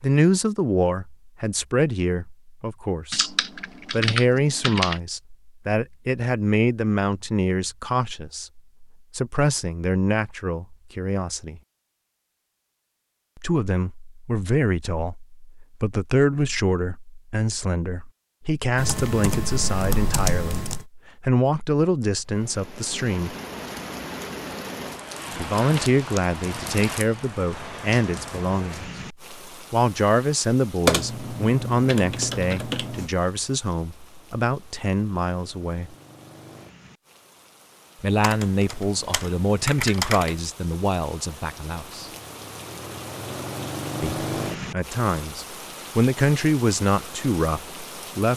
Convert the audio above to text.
The news of the war had spread here, of course, but Harry surmised that it had made the mountaineers cautious, suppressing their natural curiosity. 2 of them were very tall, but the third was shorter and slender. He cast the blankets aside entirely and walked a little distance up the stream. He volunteered gladly to take care of the boat and its belongings, while Jarvis and the boys went on the next day to Jarvis's home about 10 miles away. Milan and Naples offered a more tempting prize than the wilds of Baccalaos. At times, when the country was not too rough, La